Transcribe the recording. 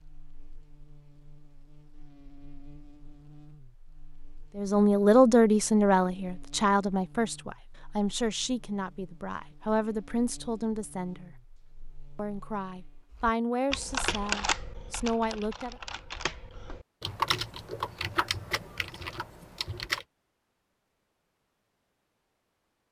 There is only a little dirty Cinderella here, the child of my first wife. I am sure she cannot be the bride. However, the prince told him to send her, and cried, "Fine wares to sell." Snow White looked at it.